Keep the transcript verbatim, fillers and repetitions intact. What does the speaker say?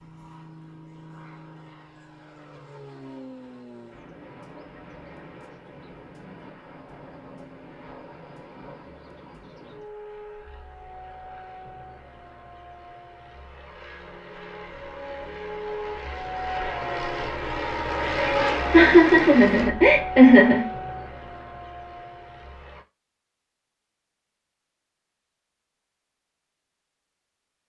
(no speech)